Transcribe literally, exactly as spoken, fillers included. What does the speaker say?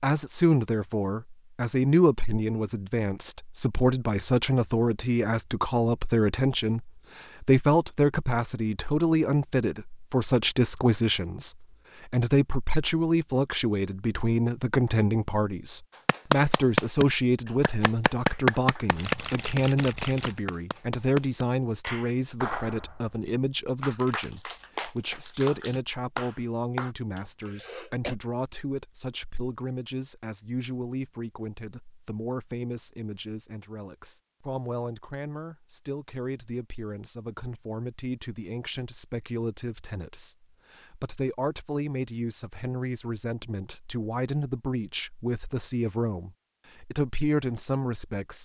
As soon, therefore, as a new opinion was advanced, supported by such an authority as to call up their attention, they felt their capacity totally unfitted for such disquisitions, and they perpetually fluctuated between the contending parties. Masters associated with him Doctor Bocking, the Canon of Canterbury, and their design was to raise the credit of an image of the Virgin, which stood in a chapel belonging to Masters, and to draw to it such pilgrimages as usually frequented the more famous images and relics. Cromwell and Cranmer still carried the appearance of a conformity to the ancient speculative tenets, but they artfully made use of Henry's resentment to widen the breach with the See of Rome. It appeared in some respects